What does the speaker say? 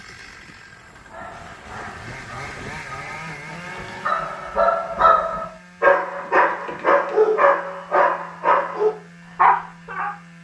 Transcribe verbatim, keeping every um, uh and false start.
(no speech)